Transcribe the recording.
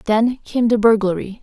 Then came the burglary.